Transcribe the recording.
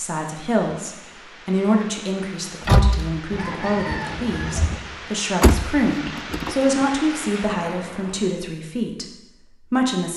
sides of hills, and in order to increase the quantity and improve the quality of the leaves, the shrub is pruned so as not to exceed the height of from 2 to 3 feet, much in the